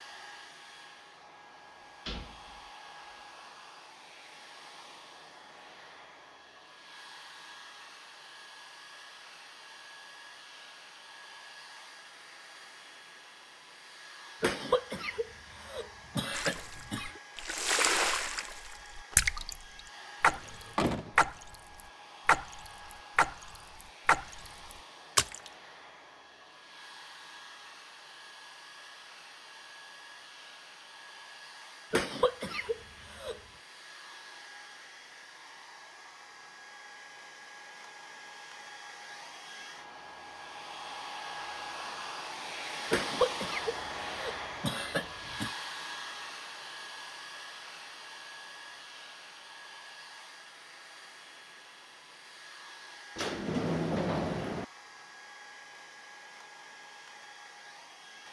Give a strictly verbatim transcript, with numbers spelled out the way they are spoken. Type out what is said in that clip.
(no speech)